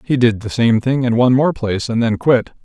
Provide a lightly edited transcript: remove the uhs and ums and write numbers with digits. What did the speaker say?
He did the same thing in one more place and then quit.